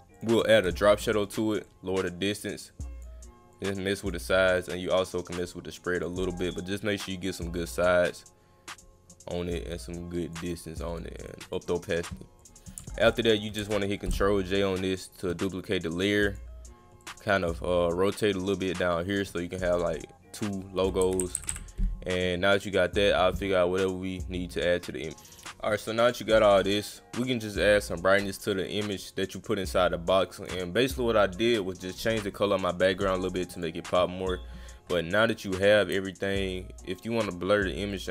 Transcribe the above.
We'll add a drop shadow to it, lower the distance, just mess with the sides, and you also can mess with the spread a little bit, but just make sure you get some good sides on it and some good distance on it and up the opacity. After that, you just want to hit Control J on this to duplicate the layer, kind of rotate a little bit down here so you can have like 2 logos. And now that you got that, I'll figure out whatever we need to add to the image. Alright, so now that you got all this, we can just add some brightness to the image that you put inside the box. And basically what I did was just change the color of my background a little bit to make it pop more. But now that you have everything, if you want to blur the image